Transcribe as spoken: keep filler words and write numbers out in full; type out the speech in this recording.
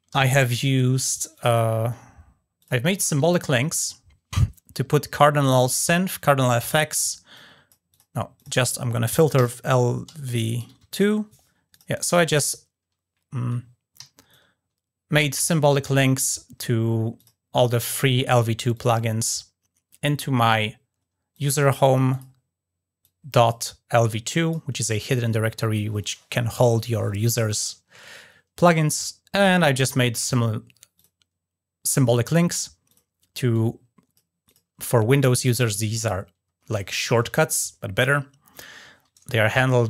I have used, uh, I've made symbolic links to put cardinal synth, cardinal F X. No, just I'm going to filter L V two. Yeah, so I just um, made symbolic links to all the free L V two plugins into my user home dot L V two, which is a hidden directory which can hold your users' plugins. And I just made some symbolic links to, for Windows users, these are like shortcuts, but better. They are handled